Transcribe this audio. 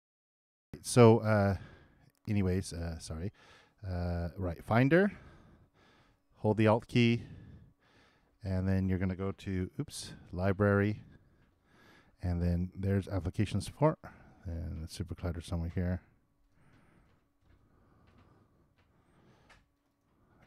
So anyways, sorry. Right, Finder, hold the Alt key, and then you're going to go to, Library, and then there's Application Support, and it's SuperCollider somewhere here.